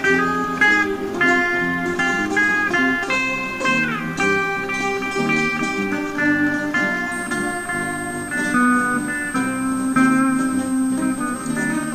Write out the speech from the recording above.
(no speech)